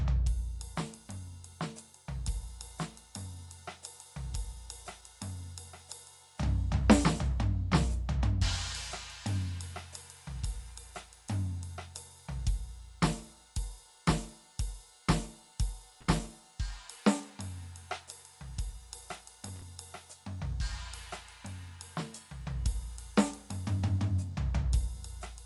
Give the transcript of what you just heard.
(no speech)